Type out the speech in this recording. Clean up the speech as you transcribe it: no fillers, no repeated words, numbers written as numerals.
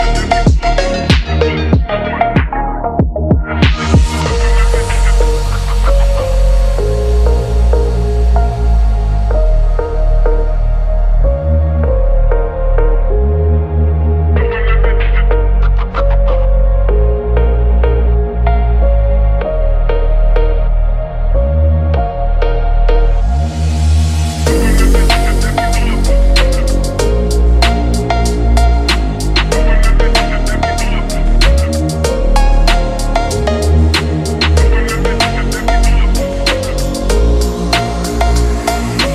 (no speech)